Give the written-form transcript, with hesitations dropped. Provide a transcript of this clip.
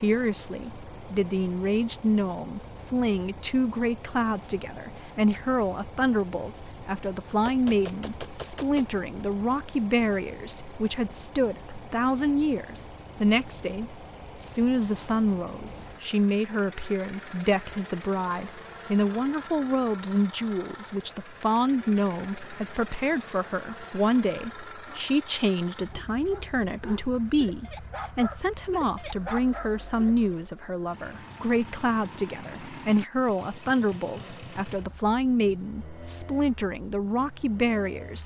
Furiously did the enraged gnome fling 2 great clouds together, and hurl a thunderbolt after the flying maiden, splintering the rocky barriers which had stood 1,000 years. The next day, as soon as the sun rose, she made her appearance, decked as a bride in the wonderful robes and jewels which the fond gnome had prepared for her. One day she changed a tiny turnip into a bee, and sent him off to bring her some news of her lover. Great clouds together, and hurl a thunderbolt after the flying maiden, splintering the rocky barriers